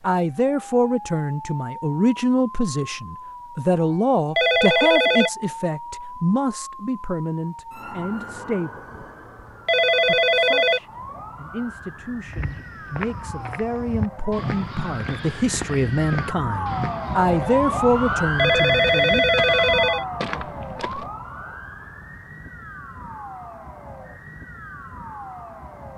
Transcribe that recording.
I therefore return to my original position that a law, to have its effect, must be permanent and stable. Such an institution makes a very important part of the history of mankind. I therefore return to my